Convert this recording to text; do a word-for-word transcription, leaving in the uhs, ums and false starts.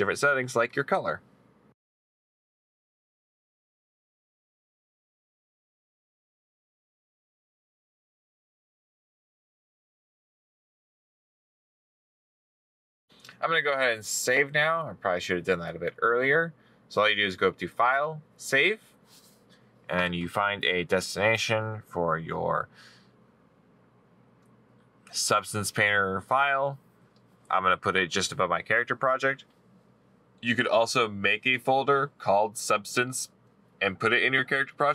different settings like your color. I'm going to go ahead and save now. I probably should have done that a bit earlier. So all you do is go up to File, Save, and you find a destination for your Substance Painter file. I'm going to put it just above my character project. You could also make a folder called Substance and put it in your character project.